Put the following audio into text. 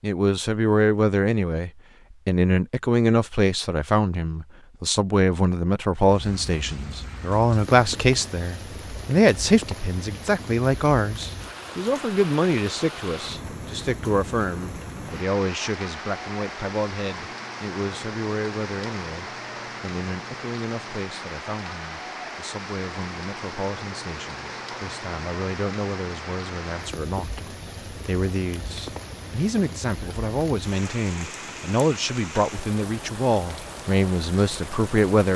It was February weather anyway, and in an echoing enough place that I found him, the subway of one of the metropolitan stations. They're all in a glass case there, and they had safety pins exactly like ours. He was offered good money to stick to us, to stick to our firm, but he always shook his black and white piebald head. It was February weather anyway, and in an echoing enough place that I found him, the subway of one of the metropolitan stations. This time I really don't know whether his words were an answer or not. They were these. And he's an example of what I've always maintained. Knowledge should be brought within the reach of all. Rain was the most appropriate weather